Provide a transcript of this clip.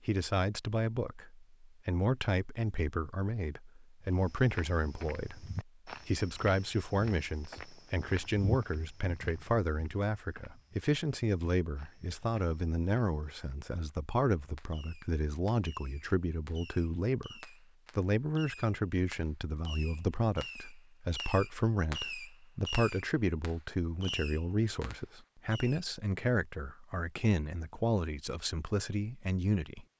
he decides to buy a book, and more type and paper are made, and more printers are employed. He subscribes to foreign missions, and Christian workers penetrate farther into Africa. Efficiency of labor is thought of in the narrower sense as the part of the product that is logically attributable to labor, the laborer's contribution to the value of the product, as part from rent, the part attributable to material resources. Happiness and character are akin in the qualities of simplicity and unity.